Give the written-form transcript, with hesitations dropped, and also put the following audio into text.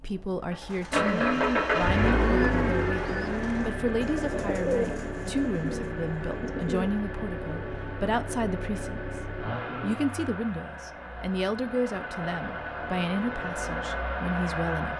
People are here too, vying for their weight. But for ladies of higher rank, 2 rooms have been built adjoining the portico, but outside the precincts. You can see the windows, and the elder goes out to them by an inner passage when he's well enough.